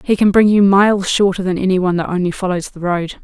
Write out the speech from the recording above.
He can bring you miles shorter than anyone that only follows the road.